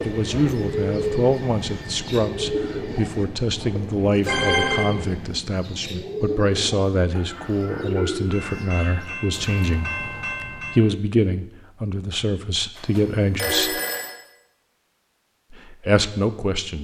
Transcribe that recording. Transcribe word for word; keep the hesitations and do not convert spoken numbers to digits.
It was usual to have twelve months at the scrubs before testing the life of a convict establishment. But Bryce saw that his cool, almost indifferent manner was changing. He was beginning, under the surface, to get anxious. Ask no questions.